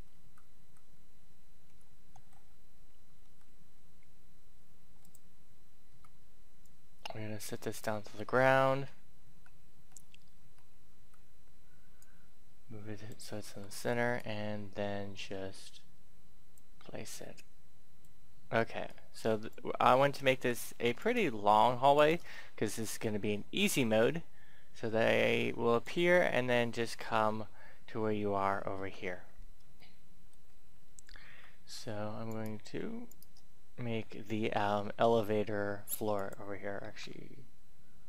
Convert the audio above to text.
We're going to set this down to the ground. Move it so it's in the center, and then just place it. Okay, so I want to make this a pretty long hallway because this is going to be in easy mode, so they will appear and then just come to where you are over here. So I'm going to make the elevator floor over here. Actually,